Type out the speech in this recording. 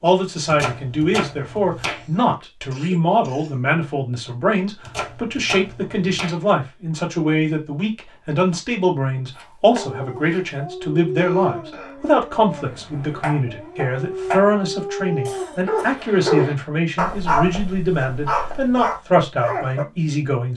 All that society can do is, therefore, not to remodel the manifoldness of brains, but to shape the conditions of life in such a way that the weak and unstable brains also have a greater chance to live their lives without conflicts with the community. Care that thoroughness of training and accuracy of information is rigidly demanded and not thrust out by an easygoing